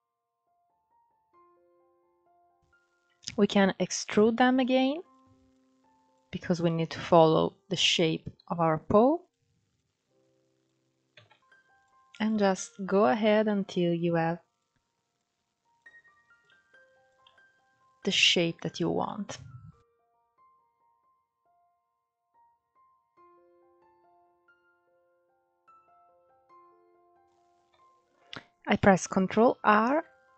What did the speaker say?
We can extrude them again because we need to follow the shape of our paw. And just go ahead until you have the shape that you want. I press Ctrl R